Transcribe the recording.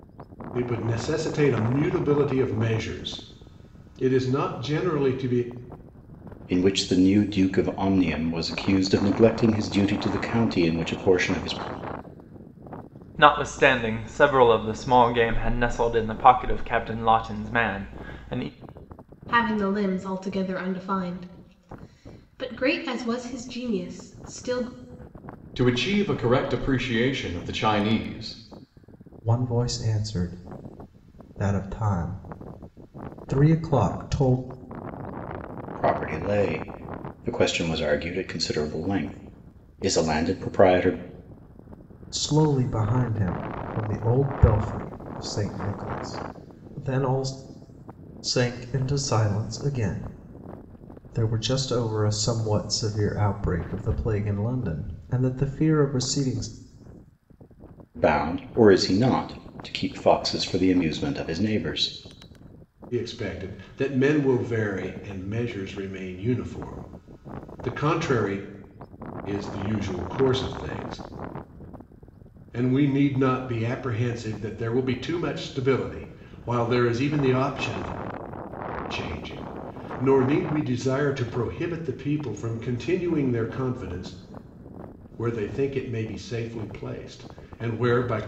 It would necessitate a mutability of measures. It is not generally to be... In which the new Duke of Omnium was accused of neglecting his duty to the county in which a portion of his... Notwithstanding, several of the small game had nestled in the pocket of Captain Lawton's man, and having the limbs altogether undefined. But great as was his genius, still... To achieve a correct appreciation of the Chinese. One voice answered, that of time. 3 o'clock told... Property lay. The question was argued at considerable length. Is a landed proprietor... Slowly behind him from the old belfry of St. Nicholas. Then all sank into silence again. There were just over a somewhat severe outbreak of the plague in London, and that the fear of receding... Bound, or is he not, to keep foxes for the amusement of his neighbors? He expected that men will vary and measures remain uniform. The contrary is the usual course of things. And we need not be apprehensive that there will be too much stability, while there is even the option of changing. Nor need we desire to prohibit the people from continuing their confidence where they think it may be safely placed, and where by